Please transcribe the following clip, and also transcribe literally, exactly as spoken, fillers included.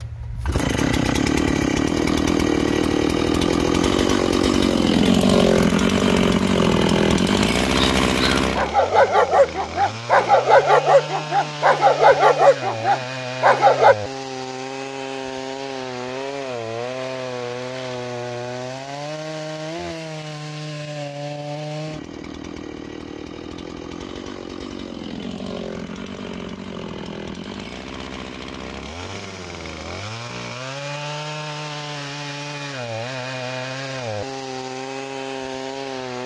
(no speech)